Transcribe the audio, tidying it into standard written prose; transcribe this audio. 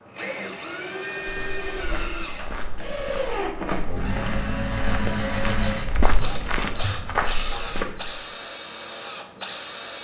(no speech)